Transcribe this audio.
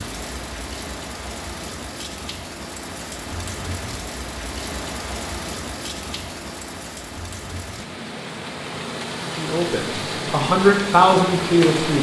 Open. 100,000 kilo